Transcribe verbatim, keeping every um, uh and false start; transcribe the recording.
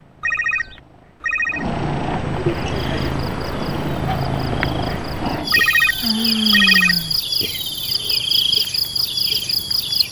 (no speech)